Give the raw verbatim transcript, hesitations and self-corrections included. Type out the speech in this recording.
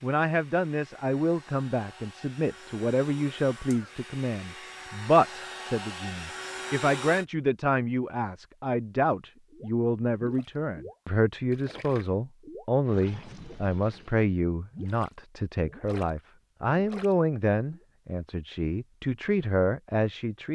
When I have done this, I will come back and submit to whatever you shall please to command. But, said the genie, if I grant you the time you ask, I doubt you will never return. Her to your disposal, only I must pray you not to take her life. I am going then, answered she, to treat her as she treated